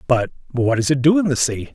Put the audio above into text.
But what does it do in the sea?